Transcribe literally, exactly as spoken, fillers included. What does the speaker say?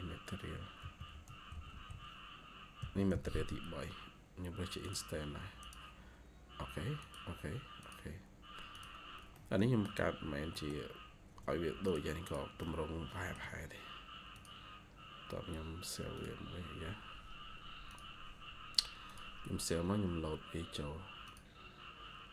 material ini material tibai ini boleh cek instant lah. Ok ok ok anh ấy nhưng cắt mà anh chỉ ở việc đổi ra thì có tùm rong hai hai đi tập nhầm xèo việc với giá nhầm xèo nó nhầm lột đi chỗ